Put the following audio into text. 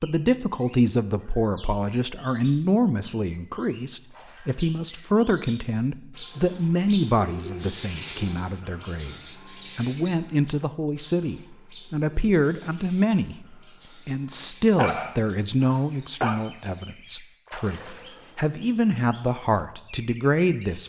But the difficulties of the poor apologist are enormously increased if he must further contend that many bodies of the saints came out of their graves, and went into the holy city, and appeared unto many, and still there is no external evidence, proof, have even had the heart to degrade this